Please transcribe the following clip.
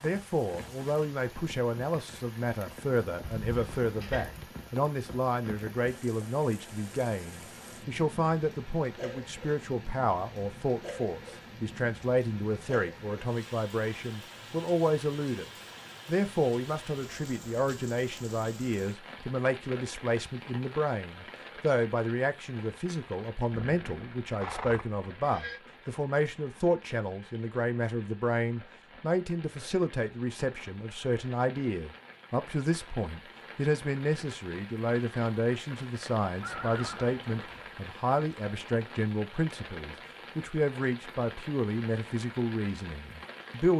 Therefore, although we may push our analysis of matter further and ever further back, and on this line there is a great deal of knowledge to be gained, we shall find that the point at which spiritual power or thought force is translating to etheric or atomic vibration will always elude us. Therefore, we must not attribute the origination of ideas to molecular displacement in the brain, though by the reaction of the physical upon the mental, which I have spoken of above, the formation of thought channels in the grey matter of the brain may tend to facilitate the reception of certain ideas. Up to this point, it has been necessary to lay the foundations of the science by the statement of highly abstract general principles, which we have reached by purely metaphysical reasoning. Build